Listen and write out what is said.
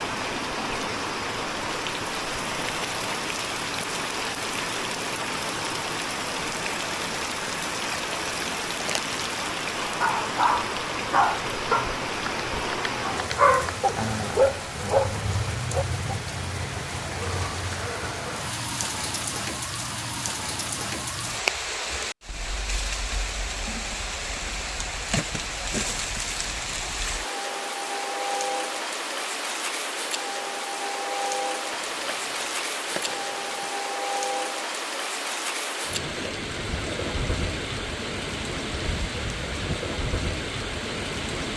(no speech)